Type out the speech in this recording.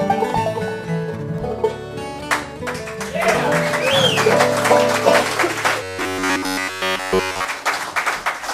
(no speech)